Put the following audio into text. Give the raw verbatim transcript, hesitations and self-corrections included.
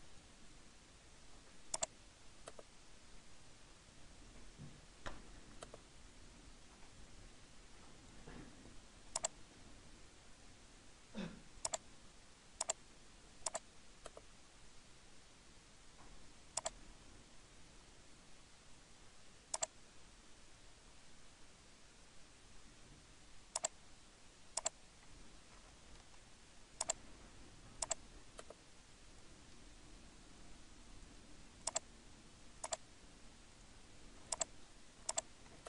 (no speech)